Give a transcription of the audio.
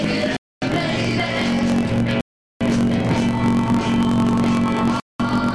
(no speech)